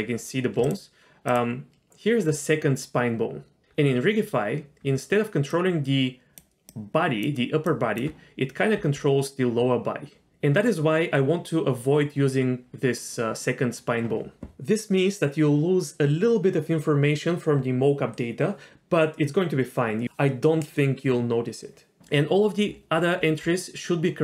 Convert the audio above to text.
You can see the bones. Here's the second spine bone. And in Rigify, instead of controlling the body, the upper body, it kind of controls the lower body. And that is why I want to avoid using this second spine bone. This means that you'll lose a little bit of information from the mocap data, but it's going to be fine. I don't think you'll notice it. And all of the other entries should be